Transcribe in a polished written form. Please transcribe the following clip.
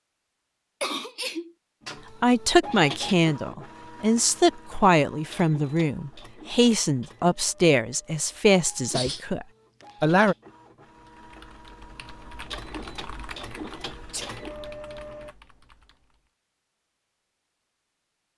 I took my candle and slipped quietly from the room, hastened upstairs as fast as I could. Alara.